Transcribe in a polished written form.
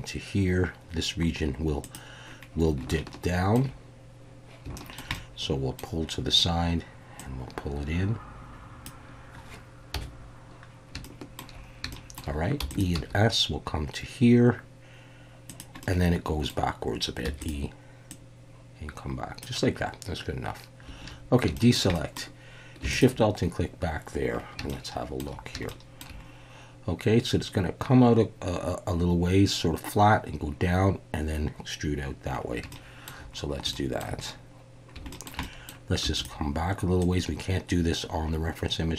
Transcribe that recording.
to here. This region will dip down. So we'll pull to the side and we'll pull it in. All right, E and S will come to here, and then it goes backwards a bit, E, and come back, just like that. That's good enough. Okay, deselect, Shift Alt and click back there, and let's have a look here. Okay, so it's going to come out a little ways, sort of flat, and go down, and then extrude out that way. So let's do that. Let's just come back a little ways. We can't do this on the reference image.